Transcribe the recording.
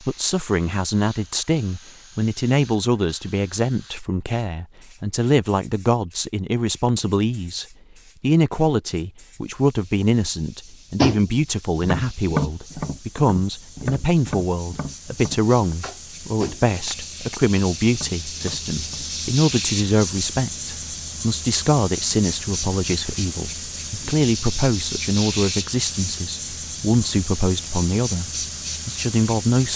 But suffering has an added sting when it enables others to be exempt from care and to live like the gods in irresponsible ease. The inequality, which would have been innocent and even beautiful in a happy world, becomes, in a painful world, a bitter wrong, or at best, a criminal beauty system, in order to deserve respect, must discard its sinister apologies for evil, and clearly propose such an order of existences, one superposed upon the other. It should involve no